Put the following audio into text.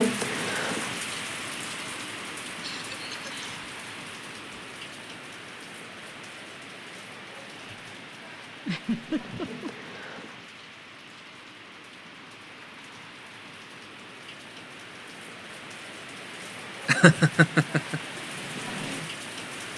(no speech)